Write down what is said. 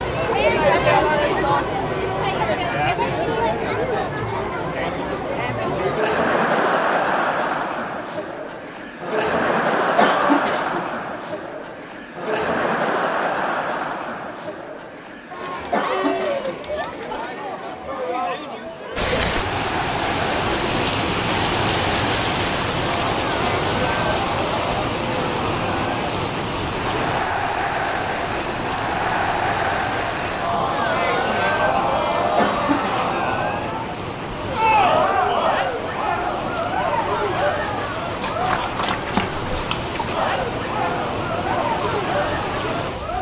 (no speech)